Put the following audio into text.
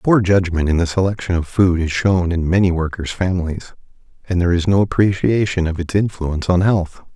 Poor judgment in the selection of food is shown in many workers' families, and there is no appreciation of its influence on health.